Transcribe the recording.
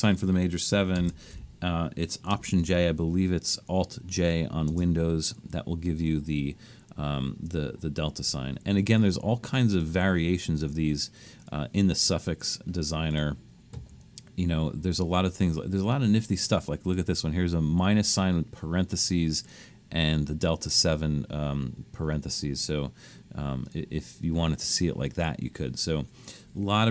sign for the Major 7. It's Option J. I believe it's Alt J on Windows. That will give you the delta sign. And again, there's all kinds of variations of these in the Suffix Designer. You know, there's a lot of things. There's a lot of nifty stuff. Like, look at this one. Here's a minus sign with parentheses and the delta 7 parentheses. So if you wanted to see it like that, you could. So a lot of